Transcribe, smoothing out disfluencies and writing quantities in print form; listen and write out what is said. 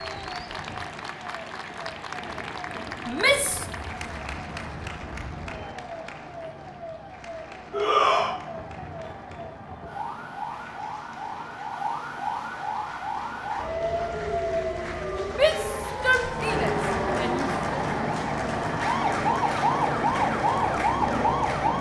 Miss!